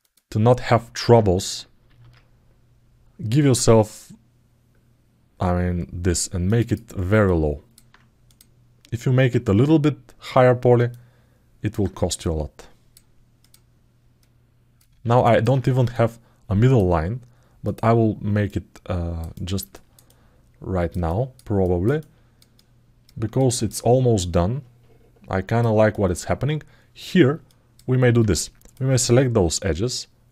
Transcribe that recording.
to not have troubles, give yourself, this, and make it very low. If you make it a little bit higher poly, it will cost you a lot. Now I don't even have a middle line, but I will make it just right now, probably, because it's almost done. I kind of like what is happening. Here, we may do this. We may select those edges,